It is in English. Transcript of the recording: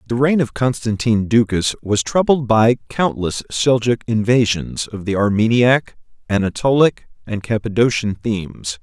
The reign of Constantine Dukas was troubled by countless Seljuk invasions of the Armeniac, Anatolic, and Cappadocian themes.